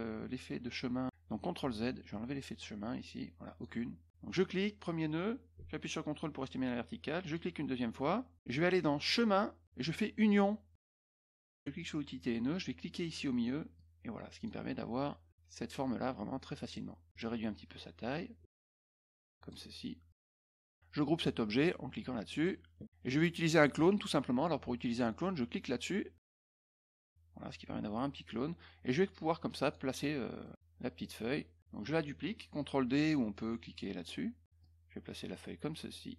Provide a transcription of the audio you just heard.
l'effet de chemin, donc CTRL Z, je vais enlever l'effet de chemin ici, voilà, aucune. Donc je clique, premier nœud, j'appuie sur CTRL pour estimer la verticale, je clique une deuxième fois, je vais aller dans chemin, et je fais union. Je clique sur l'outil nœud, je vais cliquer ici au milieu, et voilà, ce qui me permet d'avoir cette forme-là vraiment très facilement. Je réduis un petit peu sa taille, comme ceci. Je groupe cet objet en cliquant là-dessus, et je vais utiliser un clone tout simplement. Alors pour utiliser un clone, je clique là-dessus, voilà, ce qui permet d'avoir un petit clone, et je vais pouvoir comme ça placer la petite feuille. Donc je la duplique, CTRL D, où on peut cliquer là-dessus. Je vais placer la feuille comme ceci.